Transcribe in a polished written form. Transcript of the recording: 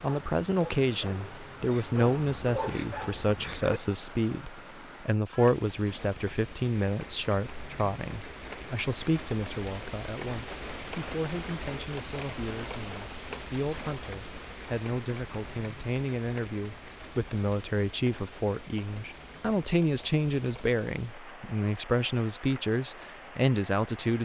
On the present occasion, there was no necessity for such excessive speed, and the fort was reached after 15 minutes sharp trotting. I shall speak to Mr. Walcott at once. Before his intention to settle here as man, the old hunter had no difficulty in obtaining an interview with the military chief of Fort Inge. Simultaneous change in his bearing, in the expression of his features, and his altitude